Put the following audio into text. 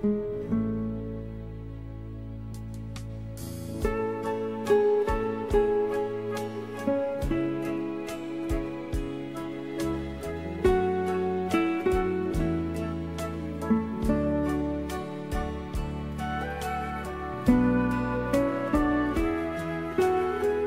(no speech)